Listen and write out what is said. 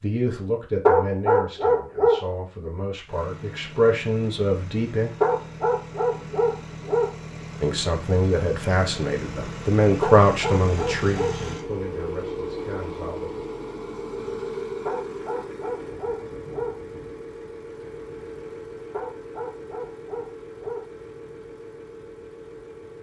The youth looked at the men nearest him and saw, for the most part, expressions of deep interest, something that had fascinated them. The men crouched among the trees and pointed their restless guns outward.